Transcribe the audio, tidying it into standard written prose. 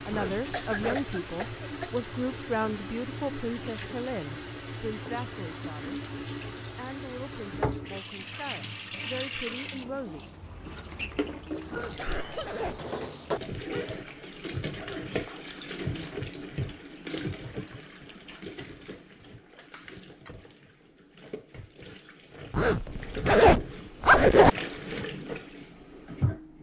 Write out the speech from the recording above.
Another, of young people, was grouped round the beautiful Princess Helene, Prince Vasily's daughter, and the little Princess Volkonskaya, very pretty and rosy.